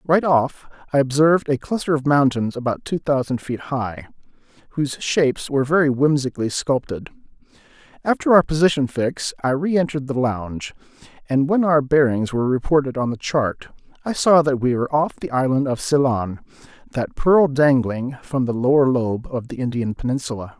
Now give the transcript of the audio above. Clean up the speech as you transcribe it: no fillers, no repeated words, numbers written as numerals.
Right off, I observed a cluster of mountains about 2,000 feet high, whose shapes were very whimsically sculpted. After our position fix, I re-entered the lounge, and when our bearings were reported on the chart, I saw that we were off the island of Ceylon, that pearl dangling from the lower lobe of the Indian peninsula.